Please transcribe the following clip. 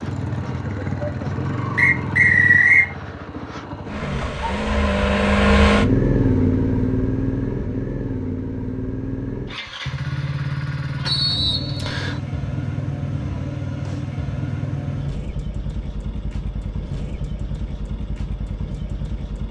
(no speech)